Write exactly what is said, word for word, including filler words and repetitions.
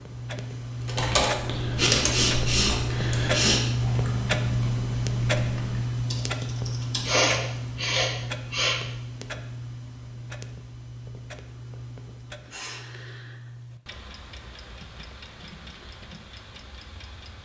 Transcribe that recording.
(no speech)